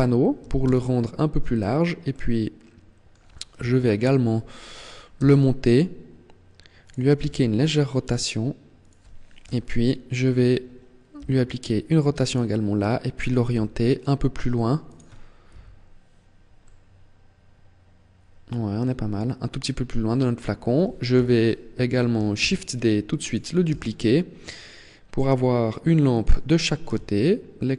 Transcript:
panneau pour le rendre un peu plus large, et puis je vais également le monter, lui appliquer une légère rotation, et puis je vais lui appliquer une rotation également là, et puis l'orienter un peu plus loin. Ouais, on est pas mal, un tout petit peu plus loin de notre flacon. Je vais également Shift D tout de suite le dupliquer pour avoir une lampe de chaque côté.